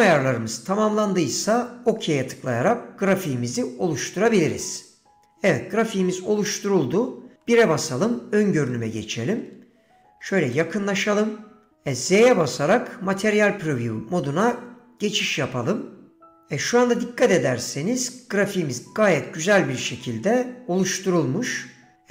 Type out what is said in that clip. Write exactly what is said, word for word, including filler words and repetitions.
Ayarlarımız tamamlandıysa OK'ye tıklayarak grafiğimizi oluşturabiliriz. Evet, grafiğimiz oluşturuldu. bire basalım. Ön görünüme geçelim. Şöyle yakınlaşalım. E, Z'ye basarak Material Preview moduna geçiş yapalım. E, şu anda dikkat ederseniz grafiğimiz gayet güzel bir şekilde oluşturulmuş.